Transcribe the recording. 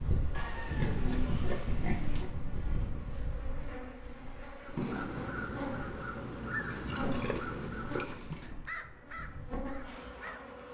(no speech)